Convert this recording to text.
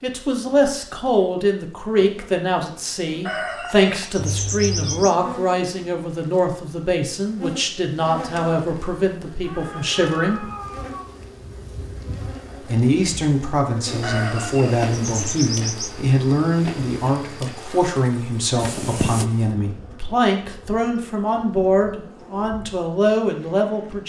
It was less cold in the creek than out at sea, thanks to the screen of rock rising over the north of the basin, which did not, however, prevent the people from shivering. In the eastern provinces, and before that in Bohemia, he had learned the art of quartering himself upon the enemy. Plank thrown from on board onto a low and level projection